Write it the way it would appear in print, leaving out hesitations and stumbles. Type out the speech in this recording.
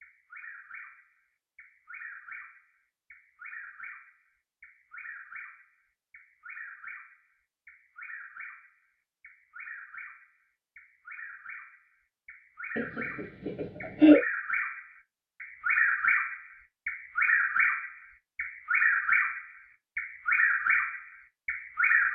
(no speech)